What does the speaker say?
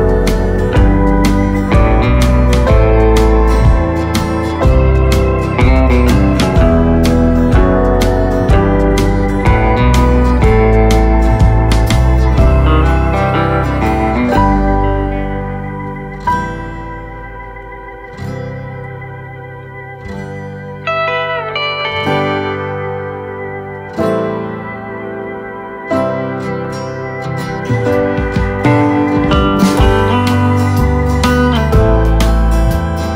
(no speech)